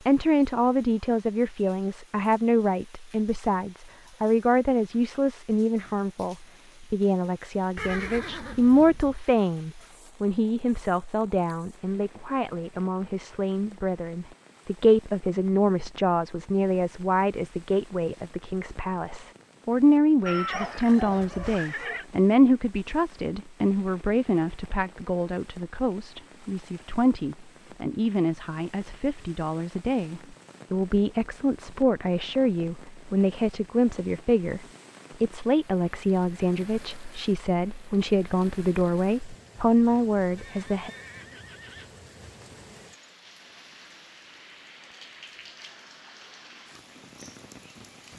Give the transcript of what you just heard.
Enter into all the details of your feelings. I have no right, and besides, I regard that as useless and even harmful, began Alexey Alexandrovitch. Immortal fame, when he himself fell down and lay quietly among his slain brethren. The gape of his enormous jaws was nearly as wide as the gateway of the king's palace. Ordinary wage was $10 a day, and men who could be trusted, and who were brave enough to pack the gold out to the coast, received $20, and even as high as $50 a day. It will be excellent sport, I assure you, when they catch a glimpse of your figure. It's late, Alexey Alexandrovitch, she said, when she had gone through the doorway. Upon my word, as the